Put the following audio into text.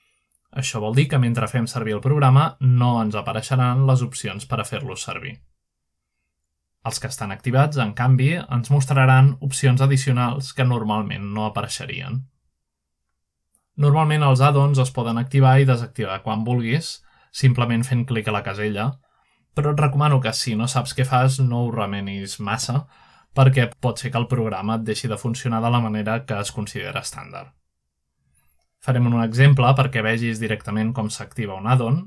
Això vol dir que mentre fem servir el programa no ens apareixeran les opcions per a fer-los servir. Els que estan activats, en canvi, ens mostraran opcions addicionals que normalment no apareixerien. Normalment els add-ons es poden activar i desactivar quan vulguis, simplement fent clic a la casella, però et recomano que si no saps què fas no ho remenis massa, perquè pot ser que el programa et deixi de funcionar de la manera que es considera estàndard. Farem un exemple perquè vegis directament com s'activa un add-on.